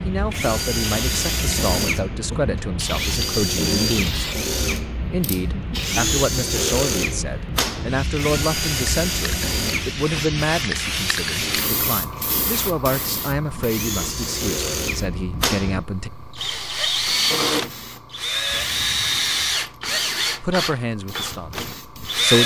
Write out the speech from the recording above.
He now felt that he might accept the stall without discredit to himself as a clergyman in Deans. Indeed, after what Mr. Sowerby had said, and after Lord Lufton's assent to it, it would have been madness, he considered, to decline. Miss Robarts, I am afraid you must excuse me, said he, getting up and put up her hands with astonishment.